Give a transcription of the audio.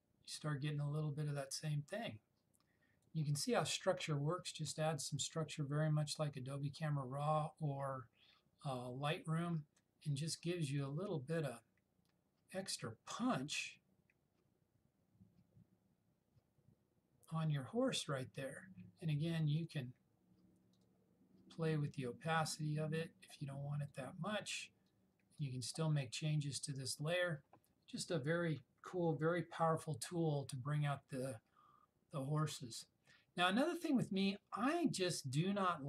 you start getting a little bit of that same thing. You can see how structure works. Just add some structure very much like Adobe Camera Raw or Lightroom, and just gives you a little bit of extra punch on your horse right there. And again, you can play with the opacity of it if you don't want it that much. You can still make changes to this layer. Just a very cool, very powerful tool to bring out the horses. Now, another thing with me, I just do not